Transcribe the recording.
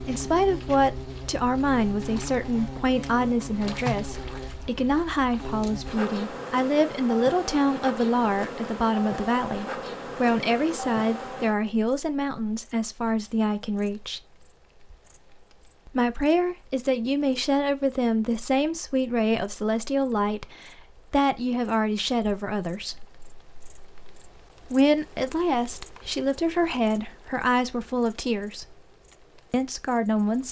In spite of what, to our mind, was a certain quaint oddness in her dress, it could not hide Paula's beauty. I live in the little town of Villar at the bottom of the valley, where on every side there are hills and mountains as far as the eye can reach. My prayer is that you may shed over them the same sweet ray of celestial light that you have already shed over others. When, at last, she lifted her head, her eyes were full of tears. Scarred on one